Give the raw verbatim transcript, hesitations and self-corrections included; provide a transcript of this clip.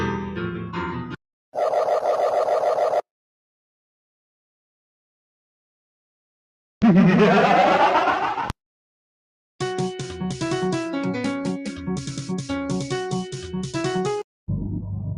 (no speech)